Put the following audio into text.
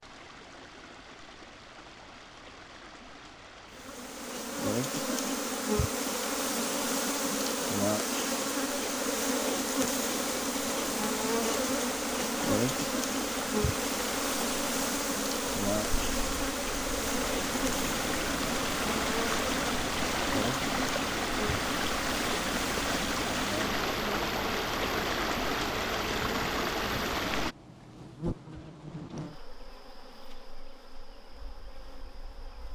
(no speech)